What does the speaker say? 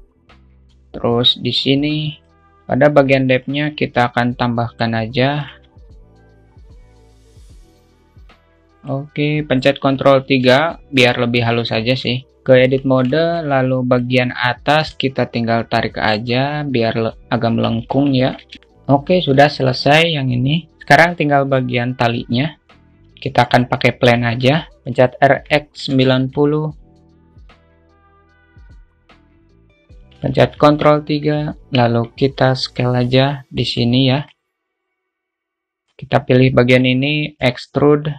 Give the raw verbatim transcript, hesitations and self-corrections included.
Terus di sini pada bagian depth-nya kita akan tambahkan aja. Oke, pencet kontrol tiga biar lebih halus aja sih. Ke edit mode, lalu bagian atas kita tinggal tarik aja biar agak melengkung ya. Oke, sudah selesai yang ini. Sekarang tinggal bagian talinya. Kita akan pakai plan aja. Pencet R X sembilan puluh. Pencet kontrol tiga, lalu kita scale aja di sini ya. Kita pilih bagian ini, extrude.